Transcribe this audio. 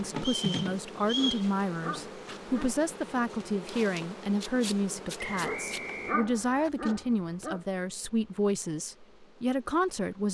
Pussy's most ardent admirers, who possess the faculty of hearing and have heard the music of cats, would desire the continuance of their sweet voices, yet a concert was